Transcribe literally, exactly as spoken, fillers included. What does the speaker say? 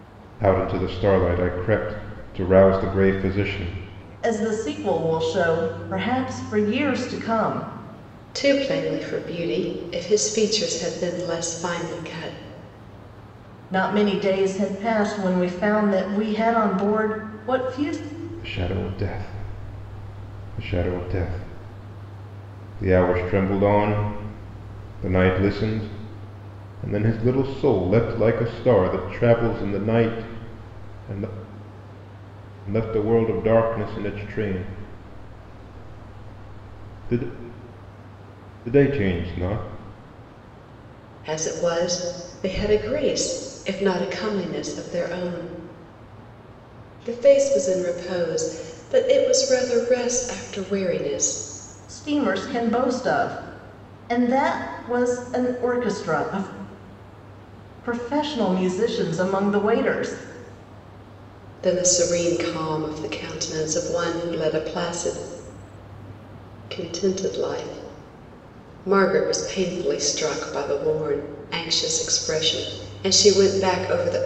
Out into the starlight I crept to rouse the grave physician. As the sequel will show, perhaps for years to come. Too plainly for beauty, if his features had been less finely cut. Not many days had passed when we found that we had on board what few... The shadow of death. The shadow of death. The hours trembled on, the night listened, and then his little soul leapt like a star that travels in the night and, the, and left a world of darkness in its train. The, the day changed not. As it was, they had a grace, if not a comeliness of their own. The face was in repose, but it was rather rest after weariness. Steamers can boast of, and that was an orchestra of professional musicians among the waiters. Then the serene calm of the countenance of one who led a placid, contented life. Margaret was painfully struck by the worn, anxious expression, and she went back over the